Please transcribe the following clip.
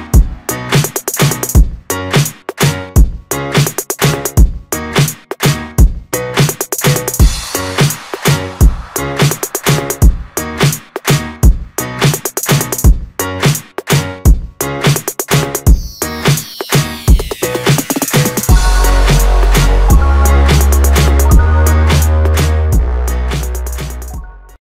(no speech)